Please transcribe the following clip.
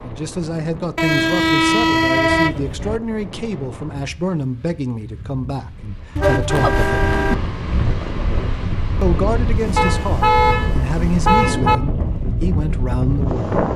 And just as I had got things roughly settled, I received the extraordinary cable from Ashburnham begging me to come back and have a talk with him. Though guarded against his heart, and having his niece with him, he went round the world.